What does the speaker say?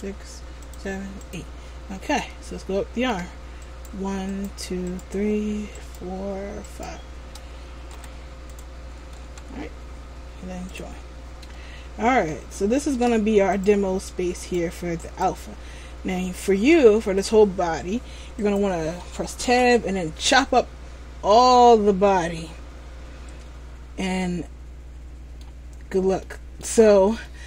6, 7, 8. Okay, so let's go up the arm. 1, 2, 3, 4, 5. Alright, and then join. Alright, so this is going to be our demo space here for the alpha. Now for this whole body, you're going to want to press tab and then chop up all the body. And good luck. So